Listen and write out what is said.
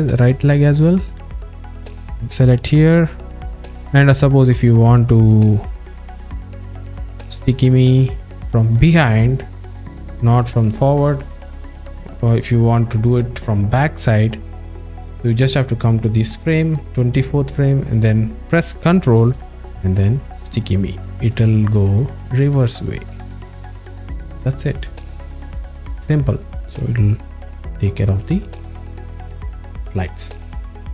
right leg as well. Select here, and suppose if you want to sticky me from behind, not from forward, or if you want to do it from back side, you just have to come to this frame, 24th frame, and then press Ctrl and then sticky me. It'll go reverse way. That's it. Simple. So it'll take care of the lights.